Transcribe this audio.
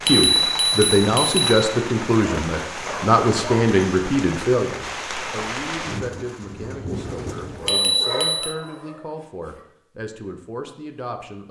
That they now suggest the conclusion that, notwithstanding repeated failure, a really effective mechanical filter will be so imperatively called for as to enforce the adoption